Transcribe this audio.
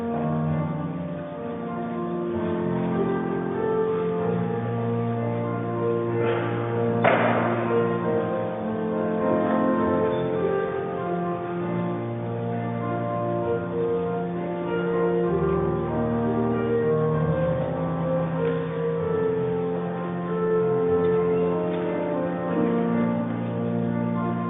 (no speech)